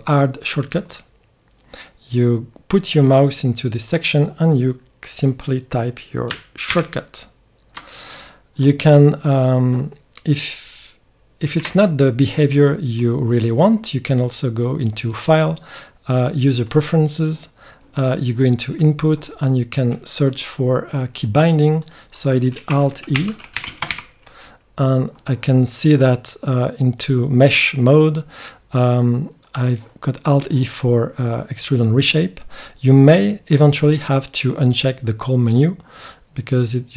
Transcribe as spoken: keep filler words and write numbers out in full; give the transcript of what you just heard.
hard shortcut. You put your mouse into this section and you simply type your shortcut. You can, um, if, if it's not the behavior you really want, you can also go into File, uh, User Preferences, uh, you go into Input, and you can search for uh, key binding. So I did Alt E, and I can see that uh, into mesh mode, um, I've got Alt E for uh, extrude and reshape. You may eventually have to uncheck the call menu because it